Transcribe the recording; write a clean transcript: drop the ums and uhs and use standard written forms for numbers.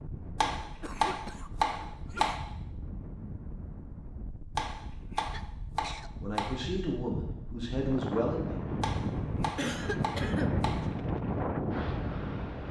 When I perceived a woman whose head was well in me,